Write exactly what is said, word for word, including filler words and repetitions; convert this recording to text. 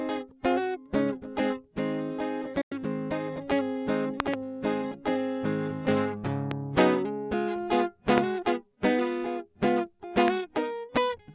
(no speech)